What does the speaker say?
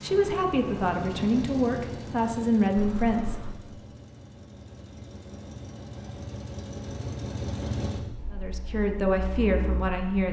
She was happy at the thought of returning to work, classes, and Redmond friends. Others cured, though I fear from what I hear